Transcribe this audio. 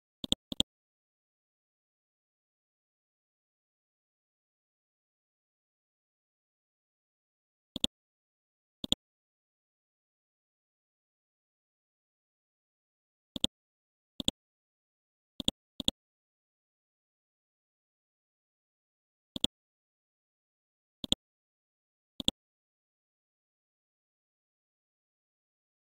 (no speech)